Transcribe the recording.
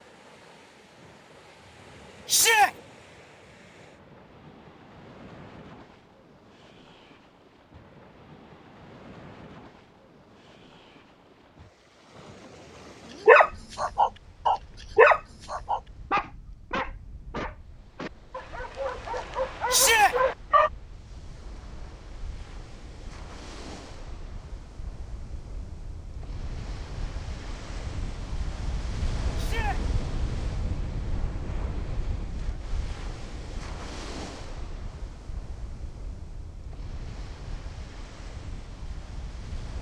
Shit!